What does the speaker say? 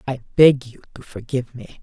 I beg you to forgive me.